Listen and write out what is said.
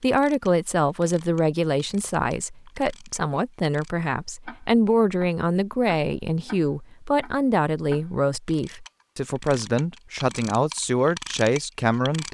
The article itself was of the regulation size, cut somewhat thinner perhaps, and bordering on the gray in hue, but undoubtedly roast beef. For President, shutting out Stewart, Chase, Cameron,